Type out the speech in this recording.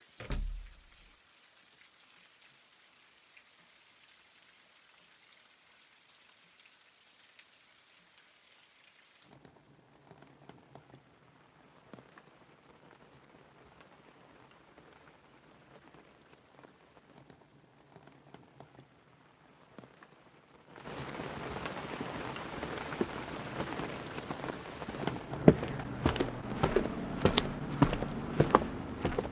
(no speech)